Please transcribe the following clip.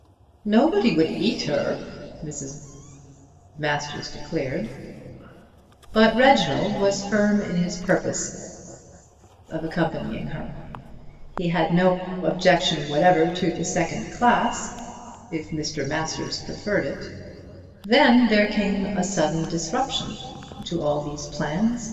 "Nobody would eat her," Mrs. Masters declared. But Reginald was firm in his purpose of accompanying her. He had no objection whatever to the second class, if Mr. Masters preferred it. Then there came a sudden disruption to all these plans.